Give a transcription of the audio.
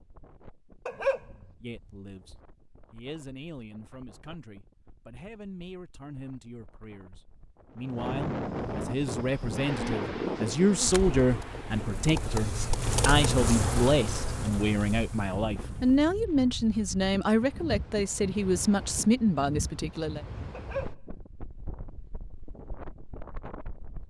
Yet lives. He is an alien from his country, but heaven may return him to your prayers. Meanwhile, as his representative, as your soldier and protector, I shall be blessed in wearing out my life. And now you mention his name, I recollect they said he was much smitten by this particular lady.